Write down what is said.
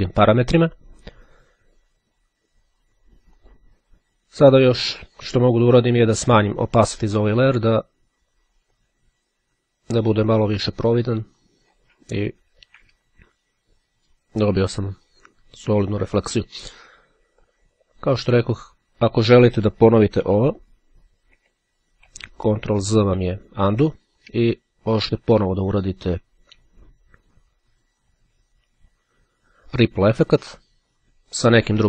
parametrima. Sada još što mogu da uradim je da smanjim opacity za ovaj layer, da bude malo više providan i dobio sam solidnu refleksiju. Kao što rekoh, ako želite da ponovite ovo, Ctrl Z vam je undo i možete ponovo da uradite ripple efekat sa nekim drugim